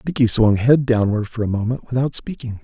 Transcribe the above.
Vicky swung head downward for a moment without speaking.